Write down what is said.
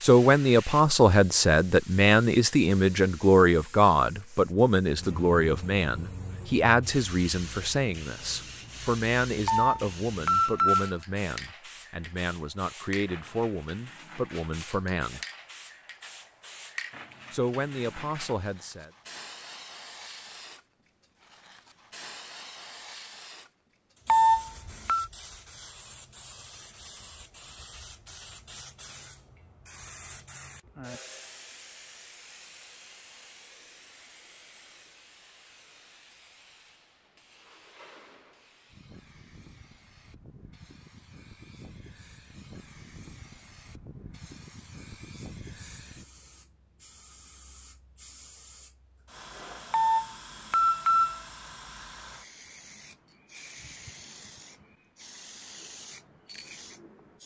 So when the apostle had said that man is the image and glory of God, but woman is the glory of man, he adds his reason for saying this. For man is not of woman, but woman of man, and man was not created for woman, but woman for man. So when the apostle had said,